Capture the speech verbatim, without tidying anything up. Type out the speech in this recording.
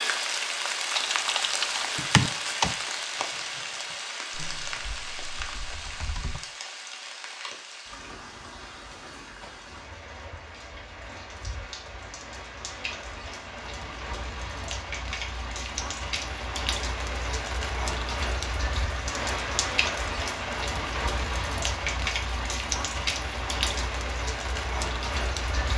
(no speech)